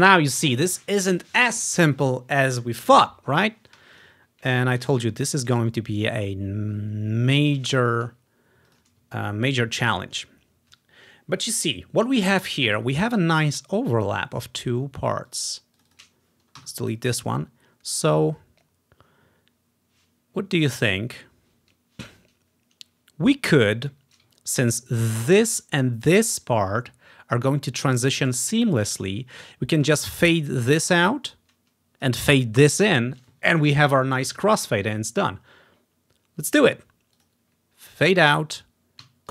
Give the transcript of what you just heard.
Now you see, this isn't as simple as we thought, right? And I told you this is going to be a major challenge. But you see, what we have here, we have a nice overlap of two parts. Let's delete this one. So, what do you think? We could, since this and this part are going to transition seamlessly, we can just fade this out and fade this in, and we have our nice crossfade ends done. Let's do it. Fade out,